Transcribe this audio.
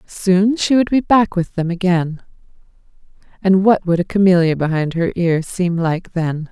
Soon she would be back with them again. And what would a camellia behind her ear seem like then?